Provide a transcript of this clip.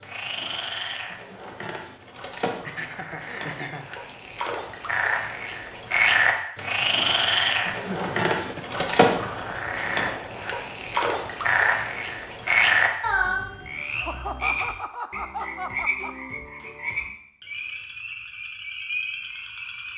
(no speech)